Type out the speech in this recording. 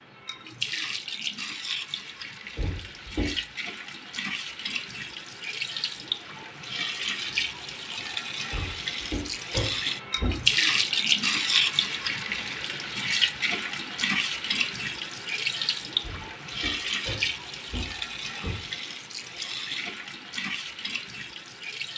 (no speech)